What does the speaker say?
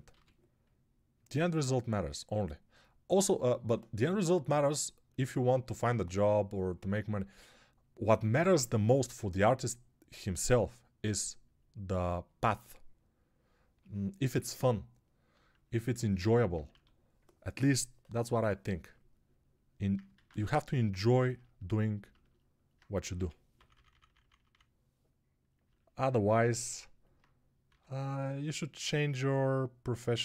The end result matters only. Also, but the end result matters if you want to find a job or to make money. What matters the most for the artist himself is the path. If it's fun, if it's enjoyable, at least that's what I think. You have to enjoy doing what you do. Otherwise, you should change your profession.